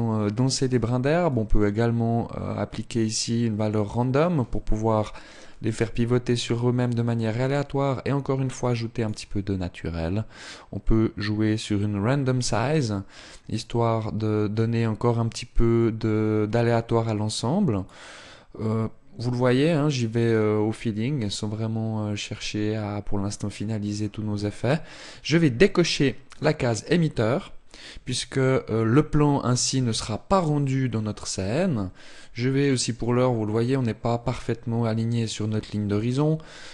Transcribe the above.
Danser des brins d'herbe, on peut également appliquer ici une valeur random pour pouvoir les faire pivoter sur eux-mêmes de manière aléatoire et encore une fois ajouter un petit peu de naturel. On peut jouer sur une random size, histoire de donner encore un petit peu d'aléatoire à l'ensemble. Vous le voyez, hein, j'y vais au feeling, sans vraiment chercher à pour l'instant finaliser tous nos effets. Je vais décocher la case émetteur, puisque le plan ainsi ne sera pas rendu dans notre scène. Je vais aussi pour l'heure, vous le voyez, on n'est pas parfaitement aligné sur notre ligne d'horizon.